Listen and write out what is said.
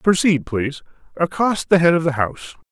Proceed, please. Accost the head of the house.